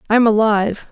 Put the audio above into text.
I'm alive.